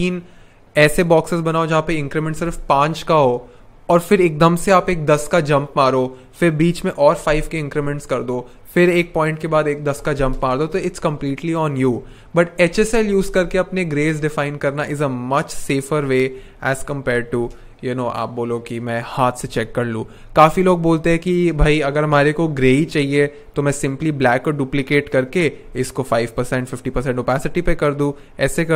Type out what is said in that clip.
3 ऐसे बॉक्सेस बनाओ जहाँ पे इंक्रीमेंट सिर्फ 5 का हो, और फिर एकदम से आप एक 10 का जंप मारो, फिर बीच में और 5 के इंक्रीमेंट्स कर दो, फिर एक पॉइंट के बाद एक 10 का जंप मार दो, तो it's completely on you. But HSL use करके अपने ग्रेज डिफाइन करना is a much safer way as compare to आप बोलो कि मैं हाथ से चेक कर लूँ. काफ़ी लोग बोलते हैं कि भाई अगर हमारे को ग्रे ही चाहिए तो मैं सिंपली ब्लैक को डुप्लीकेट करके इसको 5% 50% ओपेसिटी पे कर दूँ, ऐसे कर